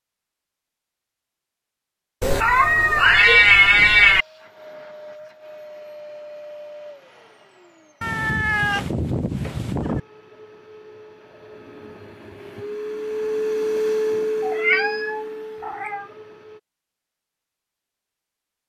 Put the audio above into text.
(no speech)